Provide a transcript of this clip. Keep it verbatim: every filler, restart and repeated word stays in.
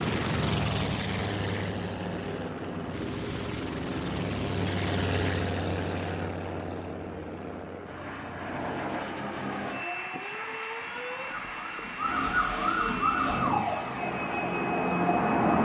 (no speech)